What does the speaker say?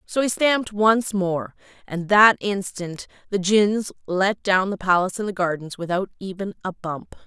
So he stamped once more, and that instant the Djinns let down the palace and the gardens without even a bump.